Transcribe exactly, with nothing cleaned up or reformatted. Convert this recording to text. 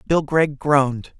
Bill Gregg groaned.